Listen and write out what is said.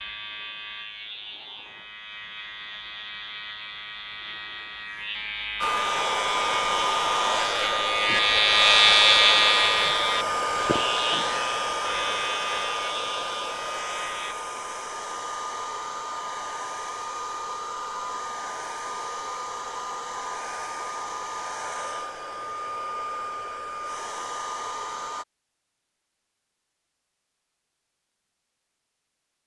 (no speech)